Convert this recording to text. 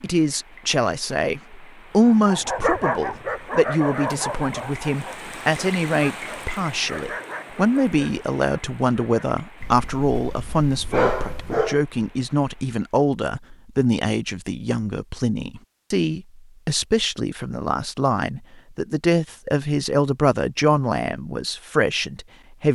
It is, shall I say, almost probable that you will be disappointed with him, at any rate, partially. One may be allowed to wonder whether, after all, a fondness for practical joking is not even older than the age of the younger Pliny. See, especially from the last line, that the death of his elder brother, John Lamb, was fresh and heavy